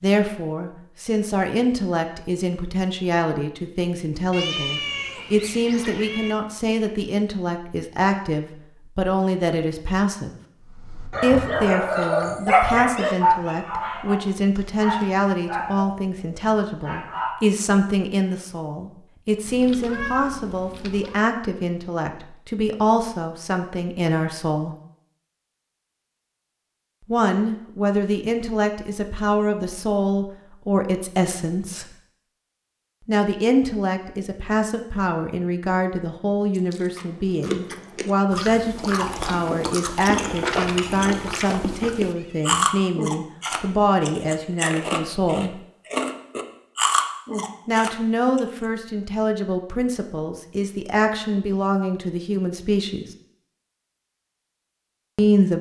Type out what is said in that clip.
Therefore, since our intellect is in potentiality to things intelligible, it seems that we cannot say that the intellect is active, but only that it is passive. If, therefore, the passive intellect, which is in potentiality to all things intelligible, is something in the soul, it seems impossible for the active intellect to be also something in our soul. 1. Whether the intellect is a power of the soul or its essence. Now the intellect is a passive power in regard to the whole universal being, while the vegetative power is active in regard to some particular thing, namely, the body as united to the soul. Now to know the first intelligible principles is the action belonging to the human species. Means of